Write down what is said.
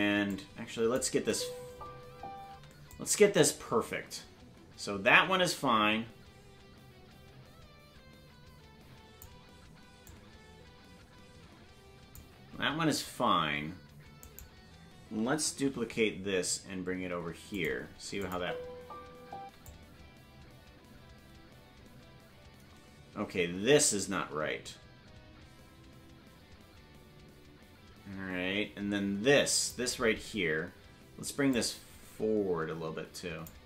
And actually, let's get this perfect. So that one is fine. That one is fine. Let's duplicate this and bring it over here. See how that... Okay, this is not right. Alright, and then this right here. Let's bring this forward a little bit too.